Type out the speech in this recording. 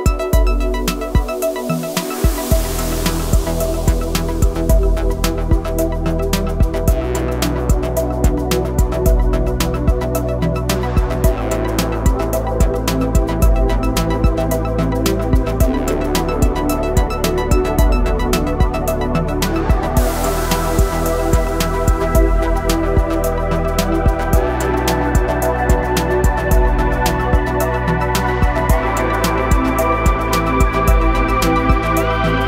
(no speech)